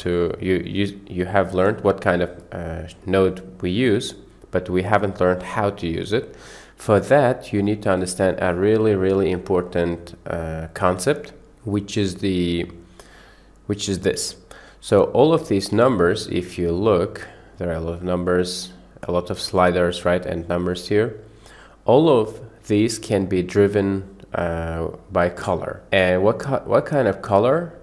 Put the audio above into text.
you have learned what kind of node we use, but we haven't learned how to use it. For that, you need to understand a really important concept, which is this. So all of these numbers, if you look, there are a lot of numbers, a lot of sliders, right, and numbers here. All of these can be driven by color. And what kind of color